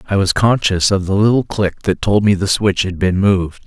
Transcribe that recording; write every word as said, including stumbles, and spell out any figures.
I was conscious of the little click that told me the switch had been moved.